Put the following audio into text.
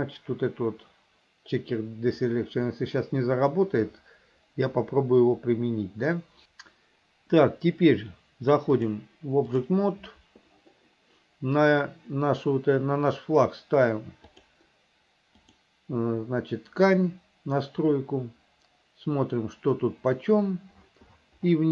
Значит, вот этот вот чекер Deselection, если сейчас не заработает, я попробую его применить, да? Так, теперь заходим в Object Mode. На наш флаг ставим, значит, ткань, настройку. Смотрим, что тут почем. И